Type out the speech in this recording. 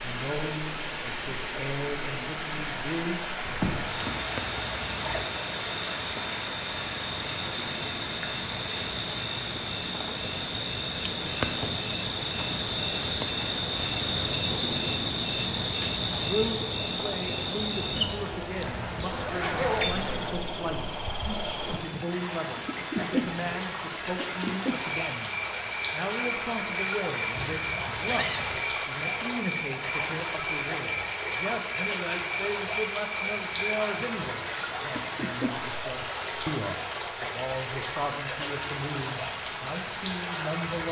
knowing that this air in which we breathe will play, we the people of the dead, mustering in triumphal flight, each from his holy level, at the command of the spokesman of the damned. Now we have come to the world in which lust will communicate with their upper world. Yes, anyway, say we could last another 3 hours anyway, can't stand up to say. Tua, of all his sovereignty of the moon, I see none below.